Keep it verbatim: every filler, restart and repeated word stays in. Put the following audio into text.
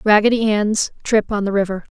Raggedy Ann's Trip on the River.